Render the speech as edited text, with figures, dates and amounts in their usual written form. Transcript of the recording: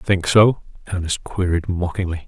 Think so? Ernest queried mockingly.